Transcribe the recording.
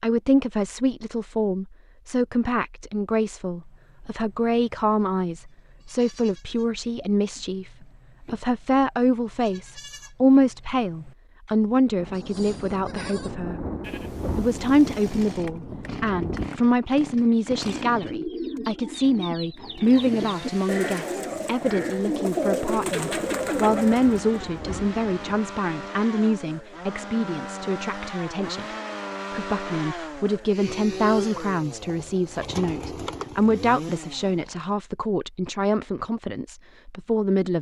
I would think of her sweet little form, so compact and graceful, of her grey, calm eyes, so full of purity and mischief, of her fair oval face, almost pale, and wonder if I could live without the hope of her. It was time to open the ball, and, from my place in the musicians' gallery, I could see Mary moving about among the guests, evidently looking for a partner, while the men resorted to some very transparent and amusing expedients to attract her attention. Cook Buckingham would have given 10,000 crowns to receive such a note, and would doubtless have shown it to half the court in triumphant confidence before the middle of